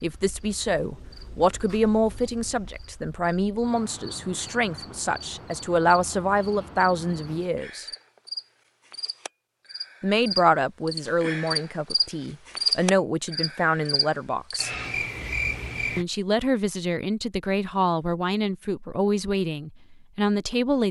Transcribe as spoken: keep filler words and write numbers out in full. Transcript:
If this be so, what could be a more fitting subject than primeval monsters whose strength was such as to allow a survival of thousands of years? The maid brought up with his early morning cup of tea a note which had been found in the letterbox. And she led her visitor into the great hall where wine and fruit were always waiting, and on the table lay